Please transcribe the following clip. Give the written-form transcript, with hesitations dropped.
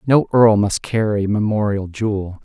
No earl must carry memorial jewel,